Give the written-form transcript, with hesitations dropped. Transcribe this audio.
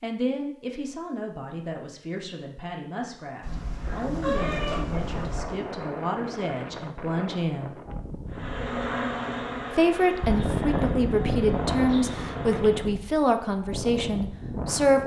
And then, if he saw nobody that was fiercer than Paddy Muskrat, only then did he venture to skip to the water's edge and plunge in. Favorite and frequently repeated terms with which we fill our conversation serve